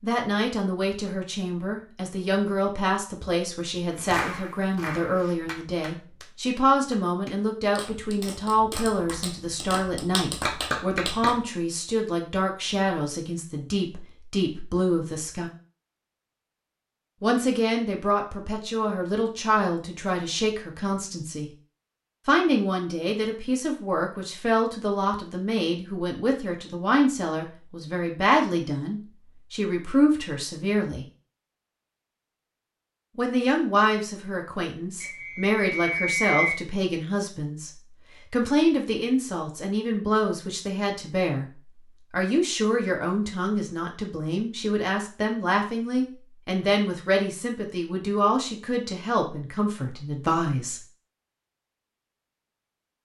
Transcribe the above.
That night, on the way to her chamber, as the young girl passed the place where she had sat with her grandmother earlier in the day, she paused a moment and looked out between the tall pillars into the starlit night, where the palm trees stood like dark shadows against the deep, deep blue of the sky. Once again they brought Perpetua her little child to try to shake her constancy. Finding one day that a piece of work which fell to the lot of the maid who went with her to the wine cellar was very badly done, she reproved her severely. When the young wives of her acquaintance, married like herself to pagan husbands, complained of the insults and even blows which they had to bear, "Are you sure your own tongue is not to blame?" she would ask them laughingly, and then with ready sympathy would do all she could to help and comfort and advise.